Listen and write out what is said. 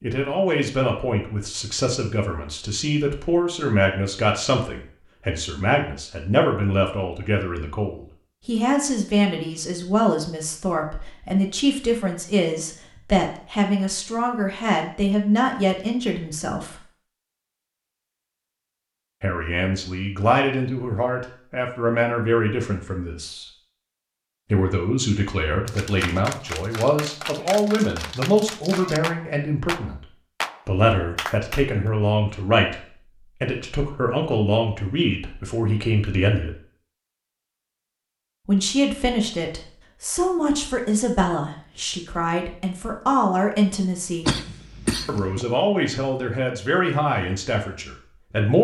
It had always been a point with successive governments to see that poor Sir Magnus got something, and Sir Magnus had never been left altogether in the cold. He has his vanities as well as Miss Thorpe, and the chief difference is that, having a stronger head, they have not yet injured himself. Harry Annesley glided into her heart after a manner very different from this. There were those who declared that Lady Mountjoy was, of all women, the most overbearing and impertinent. The letter had taken her long to write, and it took her uncle long to read before he came to the end of it. When she had finished it, "So much for Isabella," she cried, "and for all our intimacy." Heroes have always held their heads very high in Staffordshire, and more